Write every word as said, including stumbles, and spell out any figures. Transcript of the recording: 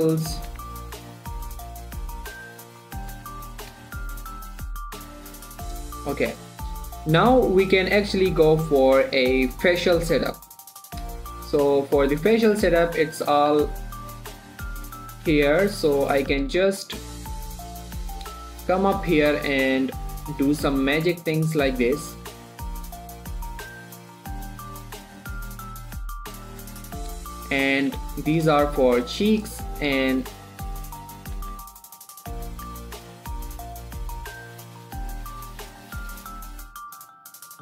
Okay, now we can actually go for a facial setup. So for the facial setup, it's all here, so I can just come up here and do some magic things like this. And these are for cheeks, and